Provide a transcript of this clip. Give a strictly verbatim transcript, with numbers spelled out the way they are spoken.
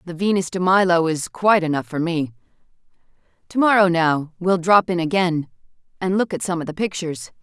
The Venus de Milo is quite enough for me. Tomorrow now, we'll drop in again and look at some of the pictures.